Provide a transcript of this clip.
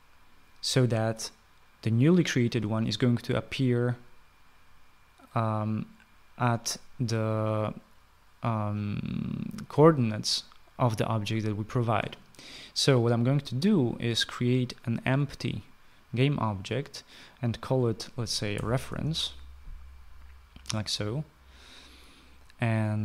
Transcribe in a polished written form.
so that the newly created one is going to appear at the coordinates of the object that we provide. So what I'm going to do is create an empty game object and call it, let's say, a reference, like so. And